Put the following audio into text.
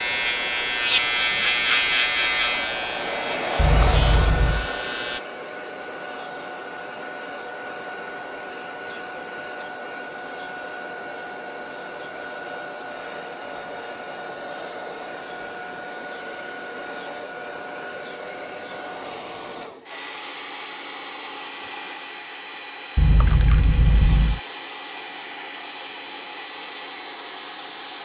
(no speech)